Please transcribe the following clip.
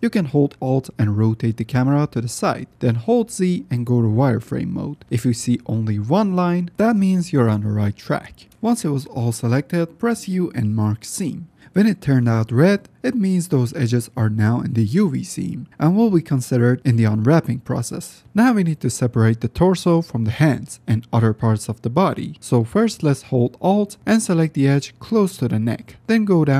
You can hold Alt and rotate the camera to the side, then hold Z and go to wireframe mode. If you see only one line, that means you're on the right track. Once it was all selected, press U and mark seam. When it turned out red, it means those edges are now in the UV seam and will be considered in the unwrapping process. Now we need to separate the torso from the hands and other parts of the body. So first let's hold Alt and select the edge close to the neck. Then go down